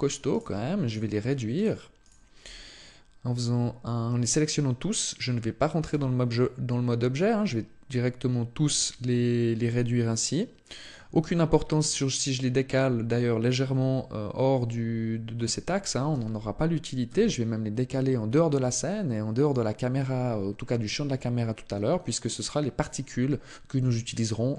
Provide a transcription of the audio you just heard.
costauds quand même. Je vais les réduire. En les sélectionnant tous, je ne vais pas rentrer dans le mode objet, hein, je vais directement tous les réduire ainsi. Aucune importance si je les décale d'ailleurs légèrement hors de cet axe, hein, on n'en aura pas l'utilité. Je vais même les décaler en dehors de la scène et en dehors de la caméra, en tout cas du champ de la caméra tout à l'heure, puisque ce sera les particules que nous utiliserons